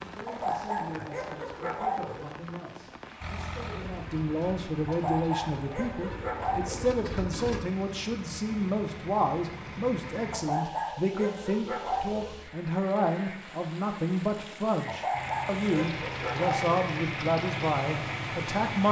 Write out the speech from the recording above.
Well, the thing is on top of everything else, instead of enacting laws for the regulation of the people, instead of consulting what should seem most wise, most excellent, they could think, talk, and harangue of nothing but fudge. You, Dessart with Gladys Vi, attack